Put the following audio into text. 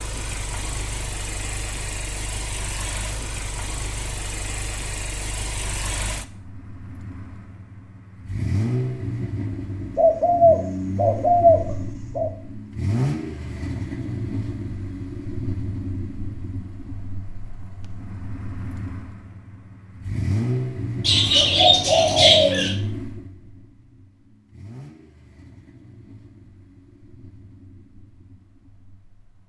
(no speech)